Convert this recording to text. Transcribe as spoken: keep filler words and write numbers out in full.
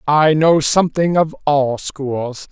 I know something of all schools.